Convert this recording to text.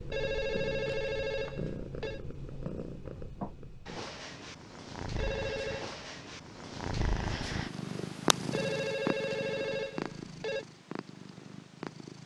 (no speech)